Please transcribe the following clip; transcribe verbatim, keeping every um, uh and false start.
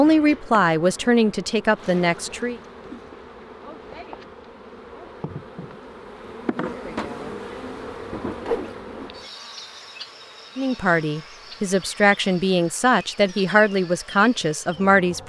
only reply was turning to take up the next tree. Okay. Evening party, his abstraction being such that he hardly was conscious of Marty's